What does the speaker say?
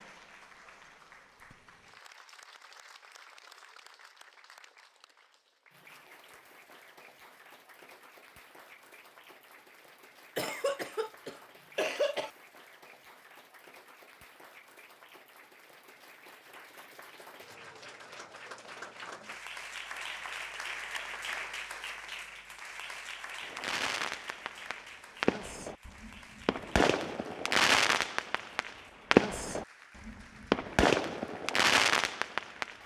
(no speech)